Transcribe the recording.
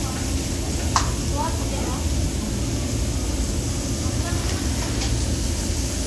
(no speech)